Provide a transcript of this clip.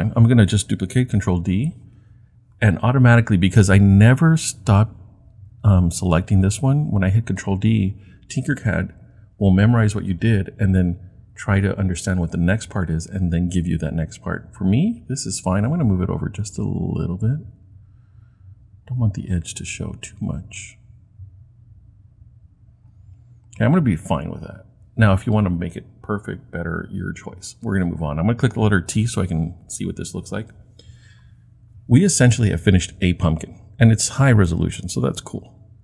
I'm going to just duplicate, Control D, and automatically, because I never stopped selecting this one, when I hit Control D, Tinkercad will memorize what you did and then try to understand what the next part is and then give you that next part. For me, this is fine. I'm going to move it over just a little bit. Don't want the edge to show too much. Okay, I'm going to be fine with that. Now, if you want to make it perfect, better, your choice. We're going to move on. I'm going to click the letter T so I can see what this looks like. We essentially have finished a pumpkin, and it's high resolution, so that's cool.